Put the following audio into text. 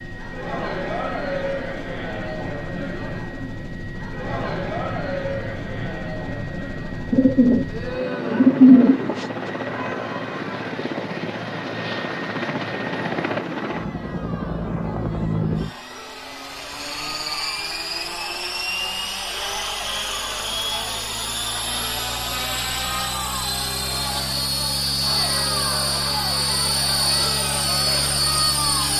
(no speech)